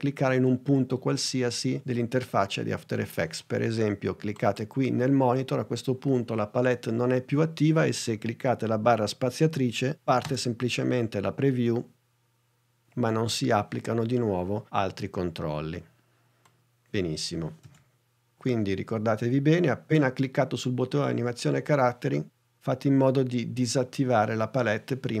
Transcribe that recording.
cliccare in un punto qualsiasi dell'interfaccia di After Effects. Per esempio cliccate qui nel monitor, a questo punto la palette non è più attiva e se cliccate la barra spaziatrice parte semplicemente la preview, ma non si applicano di nuovo altri controlli. Benissimo. Quindi ricordatevi bene, appena cliccato sul bottone animazione caratteri, fate in modo di disattivare la palette prima